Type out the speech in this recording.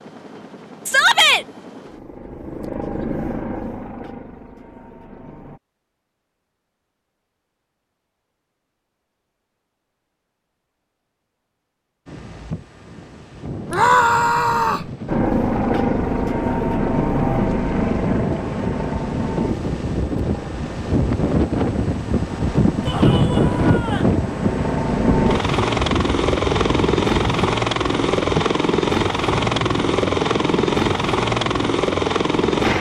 Stop it!